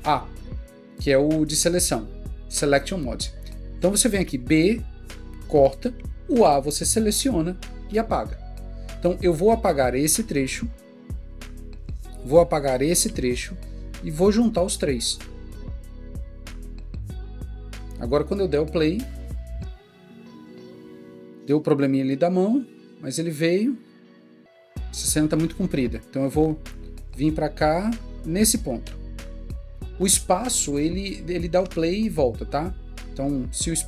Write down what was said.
A, que é o de seleção, Selection Mode. Então você vem aqui, B, corta, o A você seleciona e apaga. Então eu vou apagar esse trecho, e vou juntar os três. Agora quando eu der o play, deu o probleminha ali da mão, mas ele veio. Essa cena está muito comprida, então eu vou vir para cá nesse ponto. O espaço ele dá o play e volta, tá? Então se